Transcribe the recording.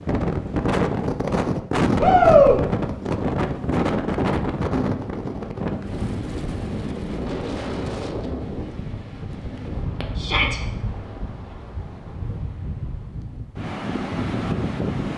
Shit!